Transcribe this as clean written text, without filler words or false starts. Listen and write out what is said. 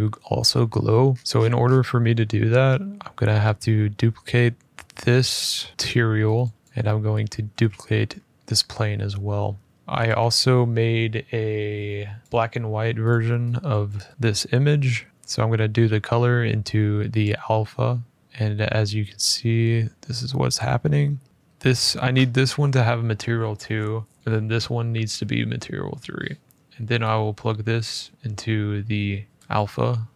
also glow. So in order for me to do that, I'm going to have to duplicate this material, and I'm going to duplicate this plane as well. I also made a black and white version of this image. So I'm going to do the color into the alpha. And as you can see, this is what's happening. I need this one to have material 2, and then this one needs to be material 3. And then I will plug this into the alpha.